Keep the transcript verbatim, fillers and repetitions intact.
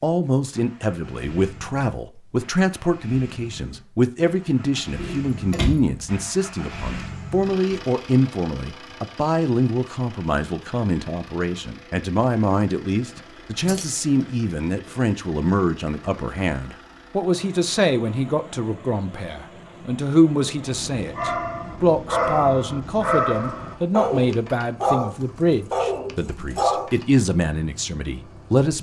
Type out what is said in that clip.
Almost inevitably, with travel, with transport communications, with every condition of human convenience insisting upon it, formally or informally, a bilingual compromise will come into operation. And to my mind, at least, the chances seem even that French will emerge on the upper hand. What was he to say when he got to Grandpère? And to whom was he to say it? Blocks, piles, and cofferdom had not made a bad thing of the bridge, said the priest. It is a man in extremity. Let us